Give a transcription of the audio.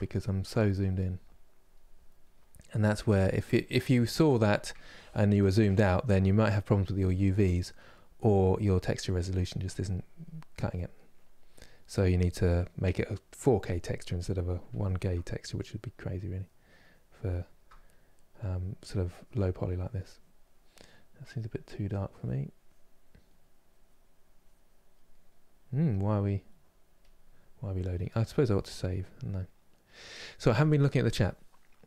because I'm so zoomed in. And that's where if you saw that and you were zoomed out, then you might have problems with your UVs, or your texture resolution just isn't cutting it. So you need to make it a 4K texture instead of a 1K texture, which would be crazy really for sort of low poly like this. That seems a bit too dark for me. Why are we loading? I suppose I ought to save. No. So I haven't been looking at the chat.